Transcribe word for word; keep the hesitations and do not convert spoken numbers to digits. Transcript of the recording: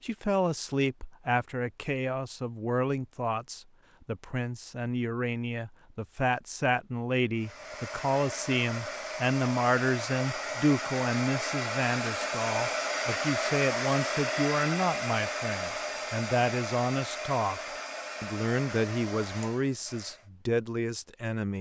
She fell asleep after a chaos of whirling thoughts, the prince and Urania, the fat satin lady, the Colosseum, and the martyrs, and Dougal and Missus van der Staal. But you say at once that you are not my friend, and that is honest talk. I learned that he was Maurice's deadliest enemy.